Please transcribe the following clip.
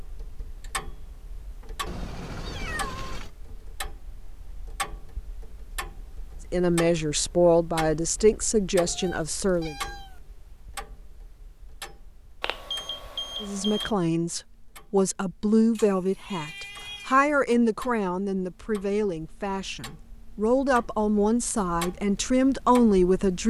In a measure spoiled by a distinct suggestion of surly. Mrs. McLean's was a blue velvet hat, higher in the crown than the prevailing fashion, rolled up on one side and trimmed only with a